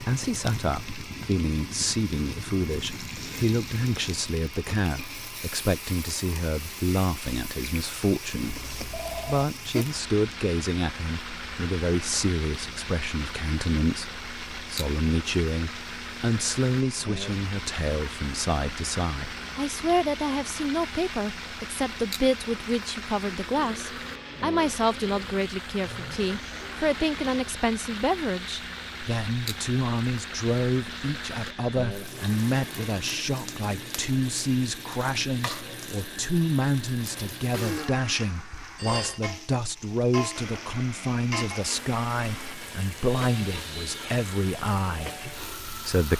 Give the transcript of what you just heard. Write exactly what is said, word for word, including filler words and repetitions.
As he sat up, feeling exceedingly foolish, he looked anxiously at the cat, expecting to see her laughing at his misfortune. But she stood gazing at him with a very serious expression of countenance, solemnly chewing, and slowly swishing her tail from side to side. I swear that I have seen no paper, except the bit with which you covered the glass. I myself do not greatly care for tea, for I think it an expensive beverage. Then the two armies drove each at other and met with a shock like two seas crashing, or two mountains together dashing, whilst the dust rose to the confines of the sky, and blinded was every eye, said the